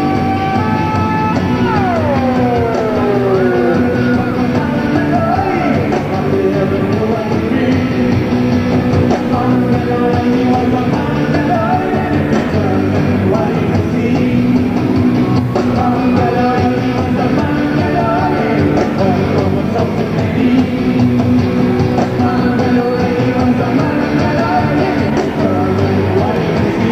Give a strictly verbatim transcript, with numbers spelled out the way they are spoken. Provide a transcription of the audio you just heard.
(no speech)